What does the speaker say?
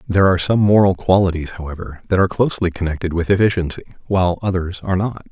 There are some moral qualities, however, that are closely connected with efficiency, while others are not.